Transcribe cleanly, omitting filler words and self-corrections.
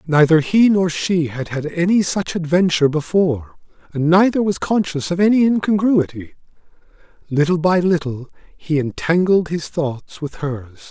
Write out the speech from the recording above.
Neither he nor she had had any such adventure before, and neither was conscious of any incongruity. Little by little he entangled his thoughts with hers.